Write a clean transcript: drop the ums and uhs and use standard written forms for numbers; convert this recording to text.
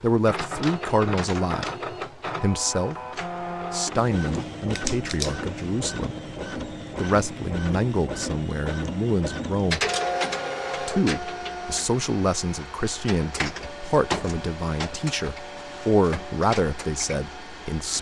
there were left 3 cardinals alive: himself, Steinman, and the Patriarch of Jerusalem. The rest lay mangled somewhere in the ruins of Rome. 2. The social lessons of Christianity apart from a divine teacher, or rather, they said, in